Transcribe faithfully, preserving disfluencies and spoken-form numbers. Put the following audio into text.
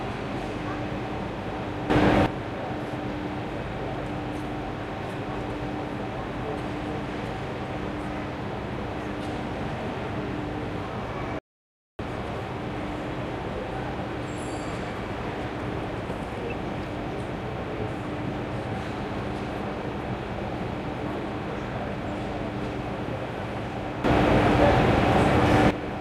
(no speech)